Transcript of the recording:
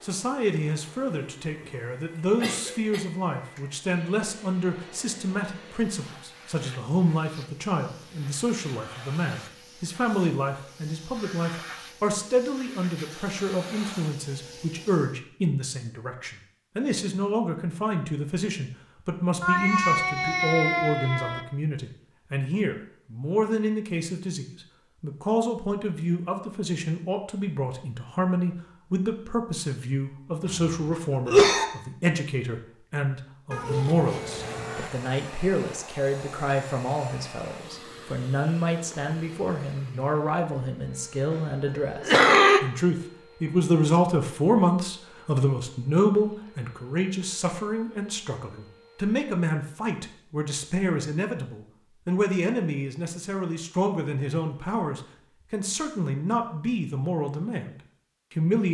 Society has further to take care that those spheres of life which stand less under systematic principles, such as the home life of the child and the social life of the man, his family life and his public life, are steadily under the pressure of influences which urge in the same direction. And this is no longer confined to the physician, but must be entrusted to all organs of the community. And here, more than in the case of disease, the causal point of view of the physician ought to be brought into harmony with the purposive view of the social reformer, of the educator, and of the moralist. But the knight peerless carried the cry from all his fellows, for none might stand before him, nor rival him in skill and address. In truth, it was the result of 4 months of the most noble and courageous suffering and struggling. To make a man fight where despair is inevitable, and where the enemy is necessarily stronger than his own powers, can certainly not be the moral demand. Humiliating